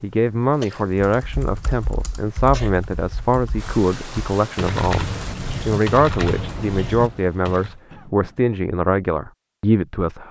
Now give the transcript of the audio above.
He gave money for the erection of temples and supplemented as far as he could the collection of alms, in regard to which the majority of members were stingy and irregular. "Give it to us